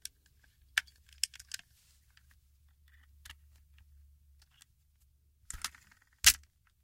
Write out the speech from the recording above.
(no speech)